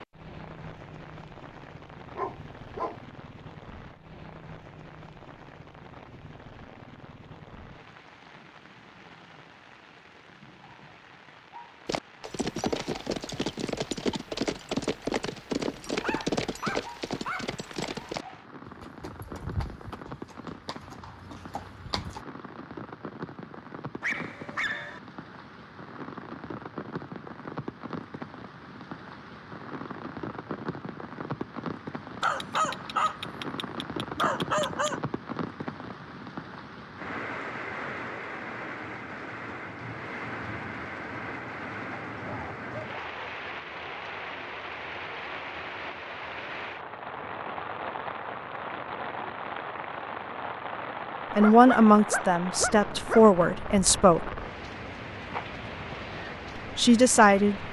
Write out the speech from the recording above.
And one amongst them stepped forward and spoke. She decided